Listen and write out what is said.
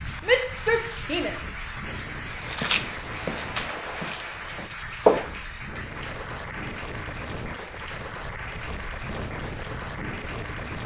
Mr. Keenan.